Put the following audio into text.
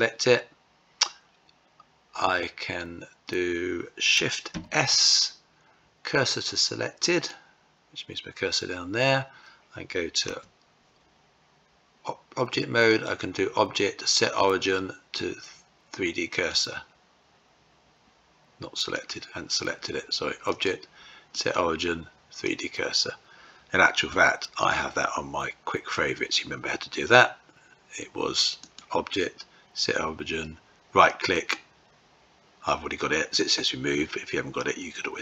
select it. I can do Shift S, cursor to selected, which means my cursor down there. I go to object mode. I can do object, set origin to 3D cursor. Not selected, and selected it. Sorry, object, set origin, 3D cursor. In actual fact, I have that on my quick favorites. You remember how to do that? It was object, set origin, right click. I've already got it, as it says remove, but if you haven't got it, you could always